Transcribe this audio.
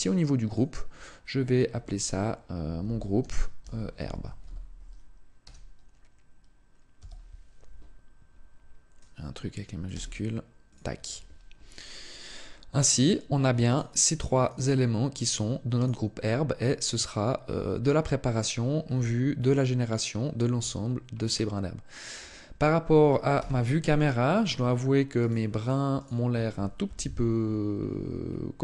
Ici au niveau du groupe, je vais appeler ça mon groupe herbe. Un truc avec les majuscules, tac. Ainsi, on a bien ces trois éléments qui sont dans notre groupe herbe et ce sera de la préparation en vue de la génération de l'ensemble de ces brins d'herbe. Par rapport à ma vue caméra, je dois avouer que mes brins m'ont l'air un tout petit peu